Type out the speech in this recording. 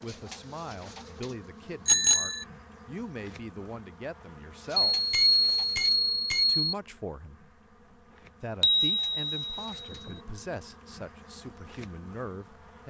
With a smile, Billy the Kid remarked, "You may be the one to get them yourself." Too much for him. That a thief and impostor could possess such superhuman nerve